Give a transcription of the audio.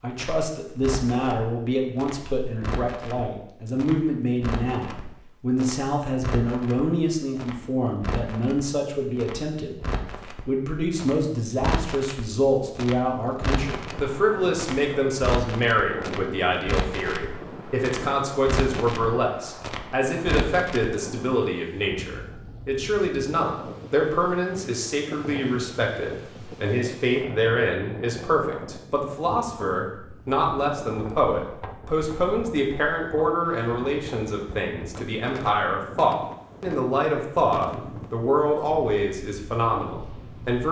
I trust that this matter will be at once put in a correct light as a movement made now, when the South has been erroneously informed that none such would be attempted, would produce most disastrous results throughout our country. The frivolous make themselves merry with the ideal theory, if its consequences were burlesque, as if it affected the stability of nature. It surely does not. Their permanence is sacredly respected, and his faith therein is perfect. But the philosopher, not less than the poet, postpones the apparent order and relations of things to the empire of thought. In the light of thought, the world always is phenomenal, and